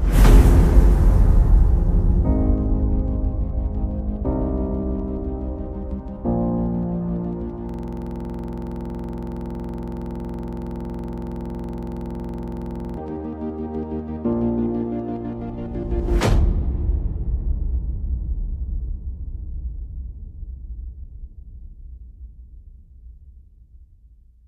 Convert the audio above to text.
(no speech)